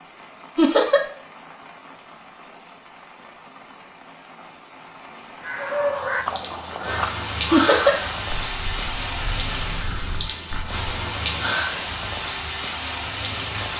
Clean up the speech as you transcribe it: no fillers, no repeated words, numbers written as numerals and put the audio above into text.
(no speech)